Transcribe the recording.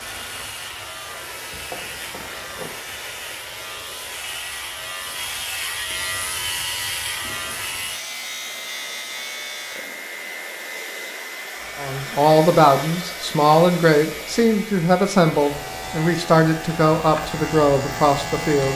All the Bowdens, small and great, seemed to have assembled, and we started to go up to the grove across the field.